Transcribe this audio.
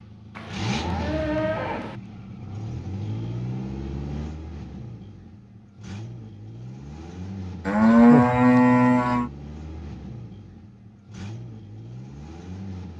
(no speech)